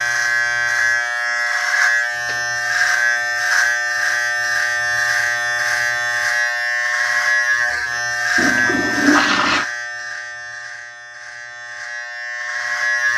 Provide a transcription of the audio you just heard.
(no speech)